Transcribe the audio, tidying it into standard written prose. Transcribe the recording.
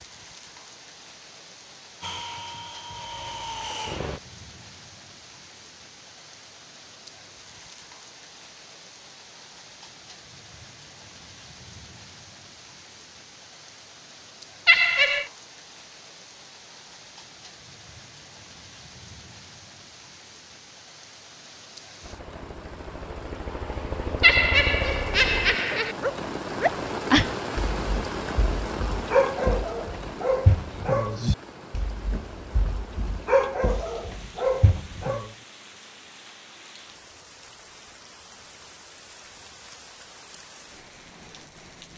(no speech)